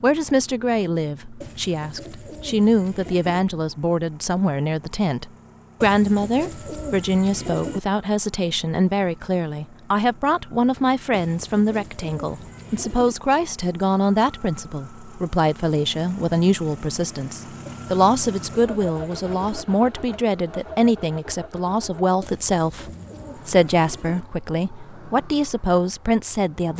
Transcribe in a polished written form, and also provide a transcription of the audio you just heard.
"Where does Mr. Gray live?" she asked. She knew that the Evangelist boarded somewhere near the tent. "Grandmother," Virginia spoke without hesitation and very clearly, "I have brought one of my friends from the Rectangle." "And suppose Christ had gone on that principle?" replied Felicia with unusual persistence. The loss of its goodwill was a loss more to be dreaded than anything except the loss of wealth itself. Said Jasper, quickly, "What do you suppose Prince said the other